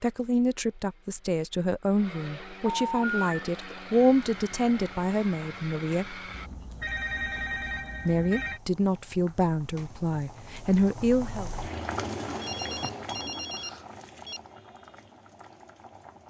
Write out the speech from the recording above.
Pecorino tripped up the stairs to her own room, which she found lighted, warmed, and attended by her maid, Maria. Maria did not feel bound to reply, and her ill health